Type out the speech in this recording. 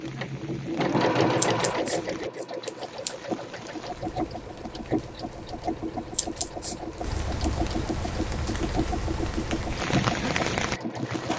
(no speech)